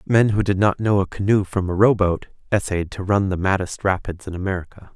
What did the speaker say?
Men who did not know a canoe from a rowboat essayed to run the maddest rapids in America.